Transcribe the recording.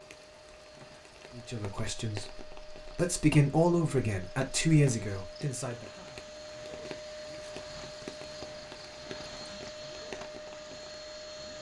Each other questions. Let's begin all over again at 2 years ago inside the house.